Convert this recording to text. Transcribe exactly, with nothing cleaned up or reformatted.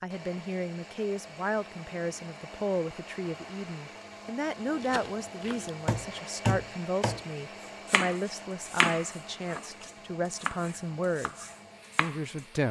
I had been hearing McKay's wild comparison of the pole with the Tree of Eden, and that no doubt was the reason why such a start convulsed me, for my listless eyes had chanced to rest upon some words. Fingers are down.